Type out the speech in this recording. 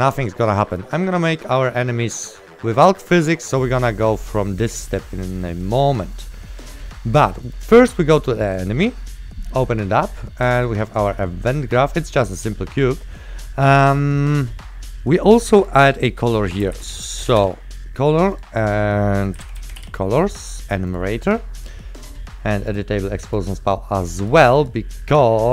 Nothing's gonna happen. I'm gonna make our enemies without physics, so we're gonna go from this step in a moment. But first we go to the enemy, open it up, and we have our event graph. It's just a simple cube. We also add a color here. So color and colors enumerator, and editable explosion spawn as well, because